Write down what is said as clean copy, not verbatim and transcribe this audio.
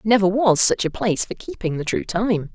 Never was such a place for keeping the true time.